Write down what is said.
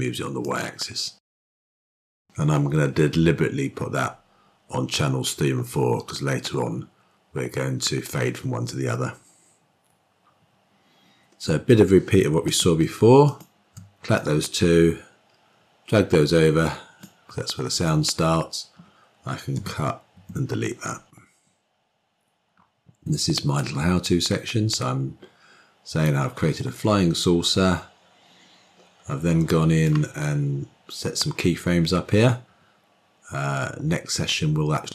moves it on the y-axis. And I'm going to deliberately put that on channels 3 and 4 because later on we're going to fade from one to the other. So a bit of repeat of what we saw before. Collect those two, drag those over, because that's where the sound starts. I can cut and delete that. And this is my little how-to section, so I'm saying I've created a flying saucer. I've then gone in and set some keyframes up here. Next session we'll actually